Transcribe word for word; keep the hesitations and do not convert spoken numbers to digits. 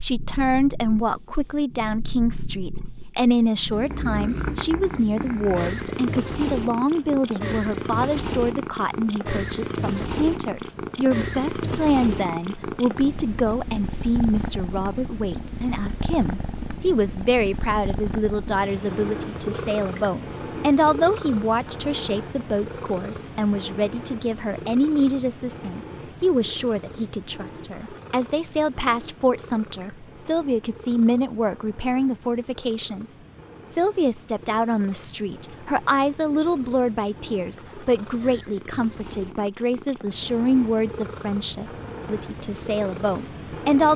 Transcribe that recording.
She turned and walked quickly down King Street, and in a short time she was near the wharves and could see the long building where her father stored the cotton he purchased from the planters. Your best plan, then, will be to go and see Mister Robert Waite and ask him. He was very proud of his little daughter's ability to sail a boat, and although he watched her shape the boat's course and was ready to give her any needed assistance, he was sure that he could trust her. As they sailed past Fort Sumter, Sylvia could see men at work repairing the fortifications. Sylvia stepped out on the street, her eyes a little blurred by tears, but greatly comforted by Grace's assuring words of friendship, ability to sail a boat. And although